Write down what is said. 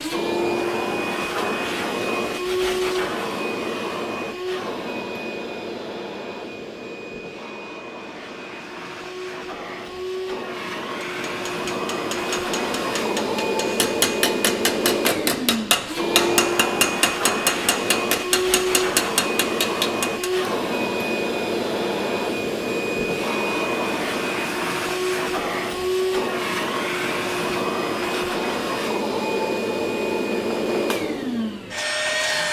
(no speech)